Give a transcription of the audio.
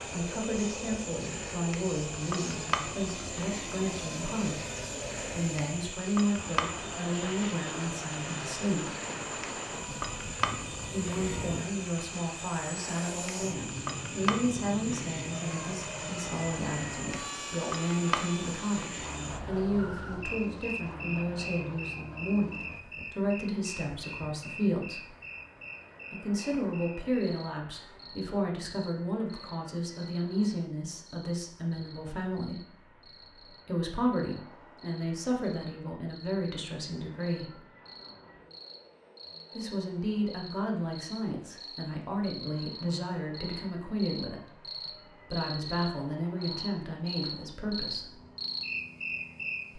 Uncover this carefully, dry wood, glue, place fresh branch upon it, and then spreading more dirt, lay it on the ground inside of the sleep. In one corner, near a small fire, sat an old man, leaning his head on his hands and in his solid attitude. The old man returned to the cottage, and the youth, with tools different from those he had used in the morning, directed his steps across the fields. A considerable period elapsed before I discovered one of the causes of the uneasiness of this amenable family. It was poverty, and they suffered that evil in a very distressing degree. This was indeed a godlike science, and I ardently desired to become acquainted with it, but I was baffled in every attempt I made for this purpose.